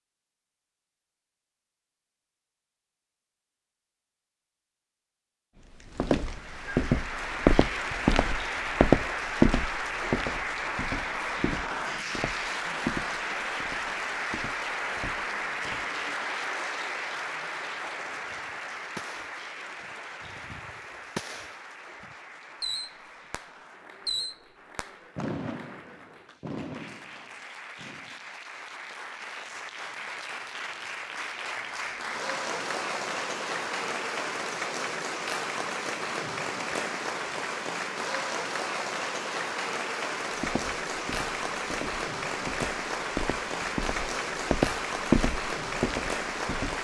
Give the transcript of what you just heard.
(no speech)